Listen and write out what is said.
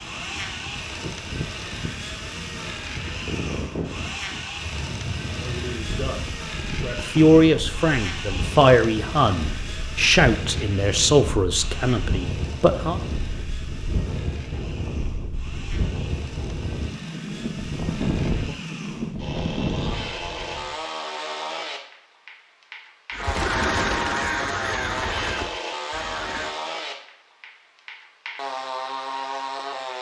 Where furious Frank and fiery Hun shout in their sulphurous canopy. But Hun...